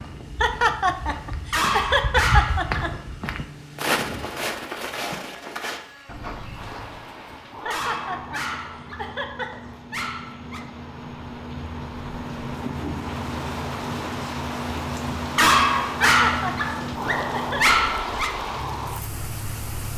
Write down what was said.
(no speech)